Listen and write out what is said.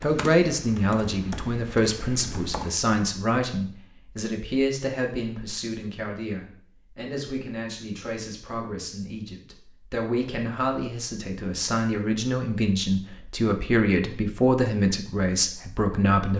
How great is the analogy between the first principles of the science of writing, as it appears to have been pursued in Chaldea, and as we can actually trace its progress in Egypt, that we can hardly hesitate to assign the original invention to a period before the Hamitic race had broken up into